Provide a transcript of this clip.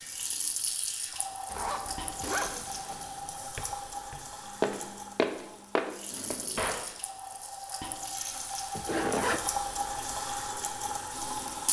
(no speech)